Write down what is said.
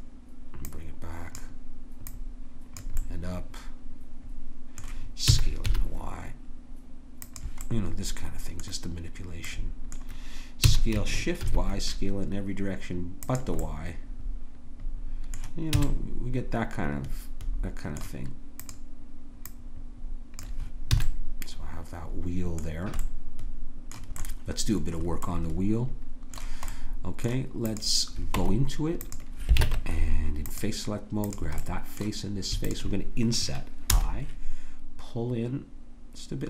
Bring it back and up. Scale it in Y. You know, this kind of thing, just a manipulation. Scale Shift Y, scale it in every direction but the Y. You know, we get that kind of thing. So I have that wheel there. Let's do a bit of work on the wheel. Okay, let's go into it, and in face select mode, grab that face and this face. We're going to inset I, pull in just a bit